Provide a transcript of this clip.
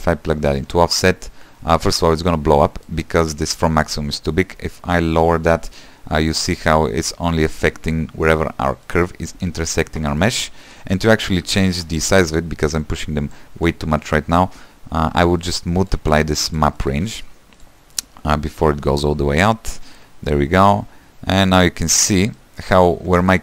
if I plug that into offset, first of all it's going to blow up because this from maximum is too big. If I lower that, you see how it's only affecting wherever our curve is intersecting our mesh. And to actually change the size of it, because I'm pushing them way too much right now, I would just multiply this map range before it goes all the way out. There we go. And now you can see how where my